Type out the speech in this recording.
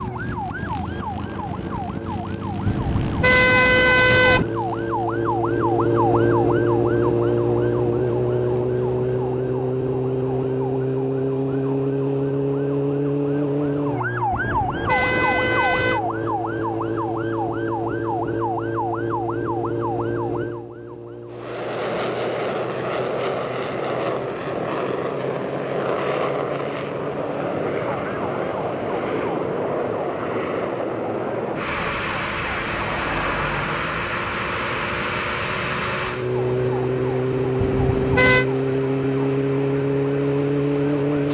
(no speech)